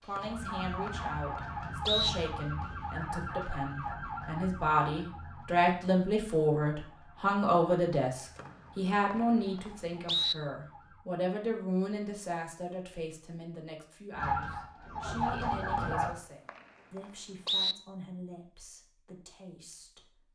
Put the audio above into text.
Fanning's hand reached out, still shaken, and took the pen, and his body, dragged limply forward, hung over the desk. He had no need to think of her. Whatever the ruin and disaster that faced him in the next few hours, she in any case was safe. If she felt on her lips the taste